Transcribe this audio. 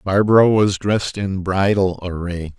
Barbara was dressed in bridal array.